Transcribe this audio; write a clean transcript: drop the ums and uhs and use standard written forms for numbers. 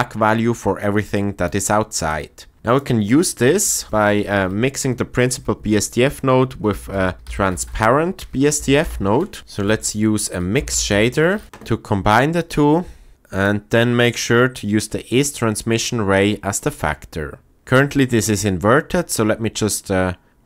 value for everything that is outside. Now we can use this by mixing the principal BSDF node with a transparent BSDF node. So let's use a mix shader to combine the two, and then make sure to use the is transmission ray as the factor. Currently this is inverted, so let me just